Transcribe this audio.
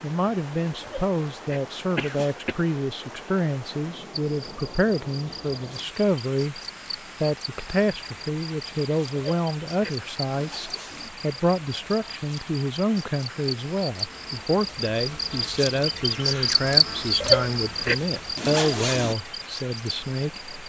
It might have been supposed that Servadac's previous experiences would have prepared him for the discovery that the catastrophe which had overwhelmed other sites had brought destruction to his own country as well. The fourth day he set up as many traps as time would permit. "Well, well," said the snake,